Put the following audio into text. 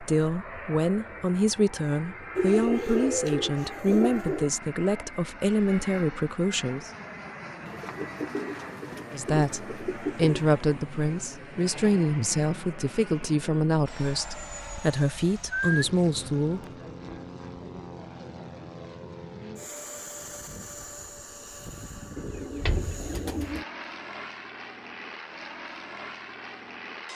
Still, when, on his return, the young police agent remembered this neglect of elementary precautions. "Is that?" interrupted the prince, restraining himself with difficulty from an outburst. At her feet, on a small stool,